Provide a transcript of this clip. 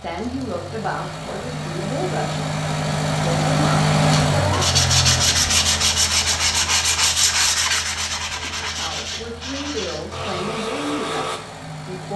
Then he looked about for the 3 bulrushes. Were 3 wheels playing a